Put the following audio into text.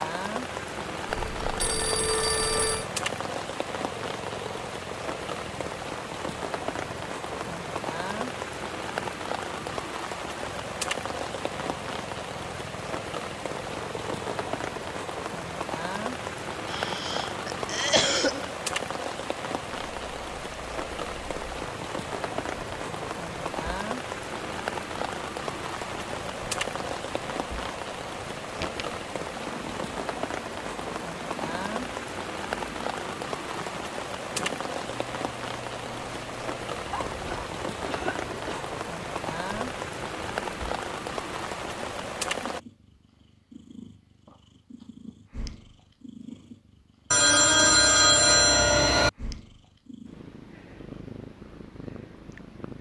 (no speech)